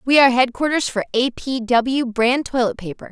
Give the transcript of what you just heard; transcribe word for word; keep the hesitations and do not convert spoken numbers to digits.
We are headquarters for A P W brand toilet paper.